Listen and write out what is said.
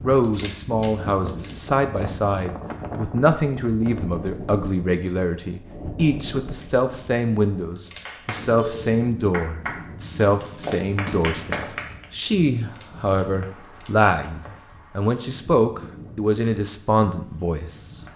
Rows of small houses, side by side, with nothing to relieve them of their ugly regularity, each with the self-same windows, the self-same door, the self-same doorstep. She, however, lagged, and when she spoke, it was in a despondent voice.